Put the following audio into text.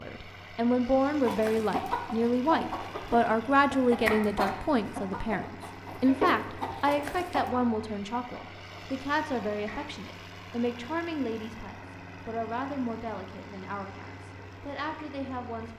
and when born were very light, nearly white, but are gradually getting the dark points of the parents. In fact, I expect that one will turn chocolate. The cats are very affectionate and make charming ladies' pets, but are rather more delicate than our cats. But after they have once